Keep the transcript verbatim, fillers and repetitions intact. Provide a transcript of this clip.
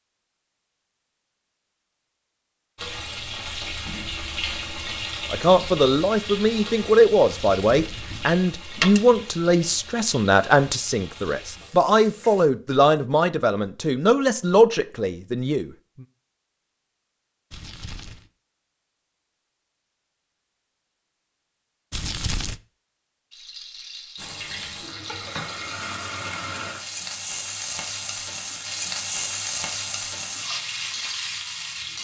I can't for the life of me think what it was, by the way, and you want to lay stress on that and to sink the rest. But I followed the line of my development too, no less logically than you.